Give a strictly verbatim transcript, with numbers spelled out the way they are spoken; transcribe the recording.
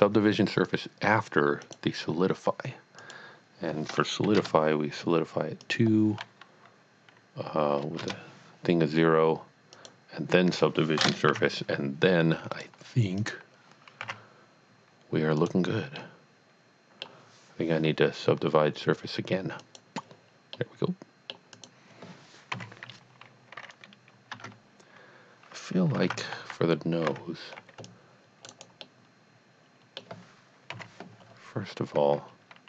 subdivision surface after the solidify. And for solidify, we solidify at two uh, with a thing of zero, and then subdivision surface, and then I think we are looking good. I think I need to subdivide surface again. There we go. I feel like for the nose, first of all,